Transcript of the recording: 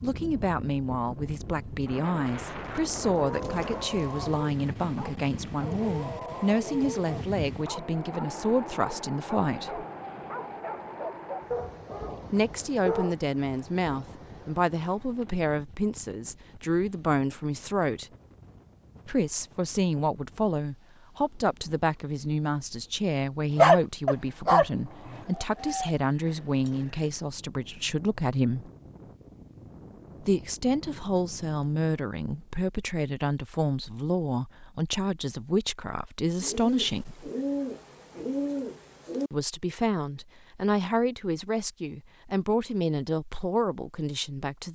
Looking about meanwhile with his black beady eyes, Chris saw that Claggett Chew was lying in a bunk against one wall, nursing his left leg, which had been given a sword thrust in the fight. Next he opened the dead man's mouth, and by the help of a pair of pincers drew the bone from his throat. Chris, foreseeing what would follow, hopped up to the back of his new master's chair, where he hoped he would be forgotten, and tucked his head under his wing in case Osterbridge should look at him. The extent of wholesale murdering perpetrated under forms of law on charges of witchcraft is astonishing. Was to be found, and I hurried to his rescue and brought him in a deplorable condition back to